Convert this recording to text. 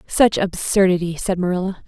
Such absurdity, said Marilla.